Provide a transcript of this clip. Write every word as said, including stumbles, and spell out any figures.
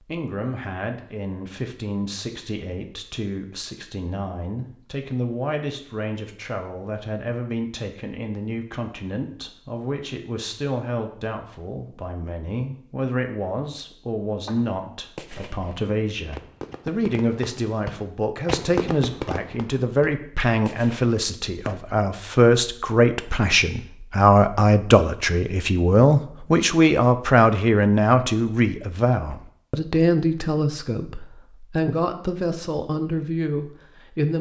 Ingram had, in fifteen sixty-eight to sixty-nine, taken the widest range of travel that had ever been taken in the new continent, of which it was still held doubtful by many whether it was or was not a part of Asia. The reading of this delightful book has taken us back into the very pang and felicity of our first great passion, our idolatry, if you will, which we are proud here and now to re-avow. A dandy telescope, and got the vessel under view in the